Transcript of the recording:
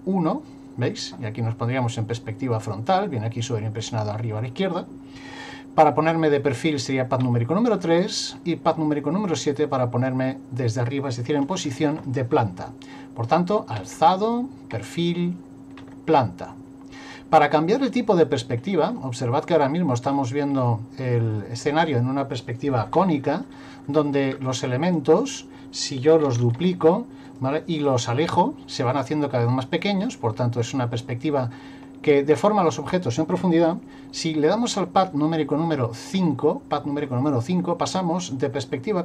1, ¿veis? Y aquí nos pondríamos en perspectiva frontal, viene aquí sobreimpresionado arriba a la izquierda. Para ponerme de perfil sería pad numérico número 3 y pad numérico número 7 para ponerme desde arriba, es decir, en posición de planta. Por tanto, alzado, perfil, planta. Para cambiar el tipo de perspectiva, observad que ahora mismo estamos viendo el escenario en una perspectiva cónica, donde los elementos, si yo los duplico, ¿vale?, y los alejo, se van haciendo cada vez más pequeños, por tanto es una perspectiva que deforma los objetos en profundidad. Si le damos al pad numérico número 5, pasamos de perspectiva